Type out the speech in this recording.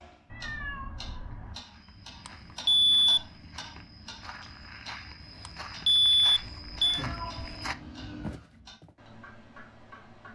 (no speech)